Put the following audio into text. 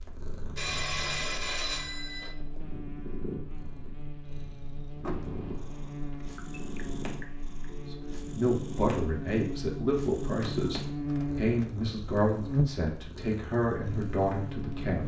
Milk, butter, and eggs at liberal prices gained Mrs. Garland's consent to take her and her daughter to the camp.